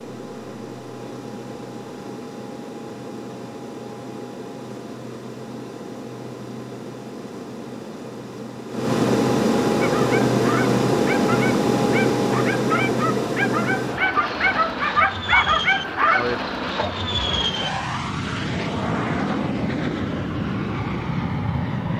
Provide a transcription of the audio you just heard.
(no speech)